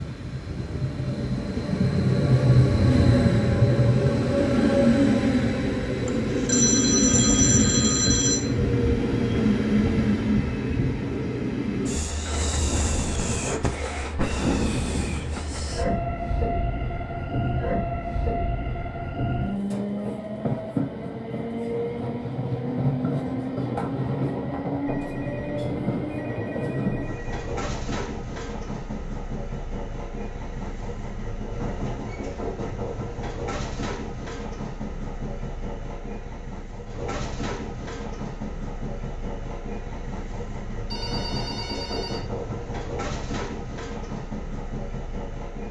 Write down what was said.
(no speech)